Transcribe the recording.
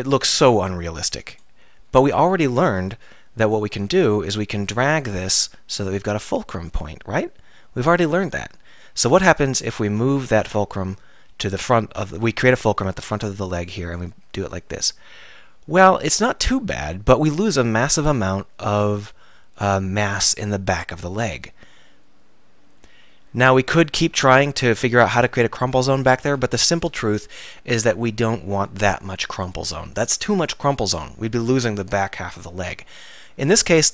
It looks so unrealistic. But we already learned that what we can do is we can drag this so that we've got a fulcrum point, right? We've already learned that. So what happens if we move that fulcrum to the front of, we create a fulcrum at the front of the leg here and we do it like this? Well, it's not too bad, but we lose a massive amount of mass in the back of the leg. Now we could keep trying to figure out how to create a crumple zone back there, but the simple truth is that we don't want that much crumple zone. That's too much crumple zone. We'd be losing the back half of the leg. In this case,